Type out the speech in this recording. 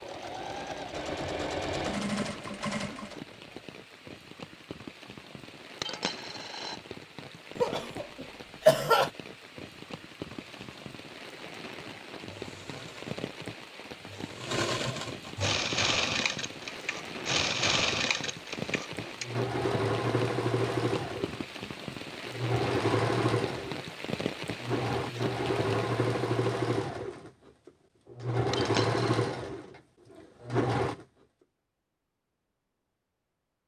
(no speech)